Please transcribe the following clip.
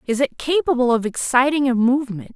Is it capable of exciting a movement?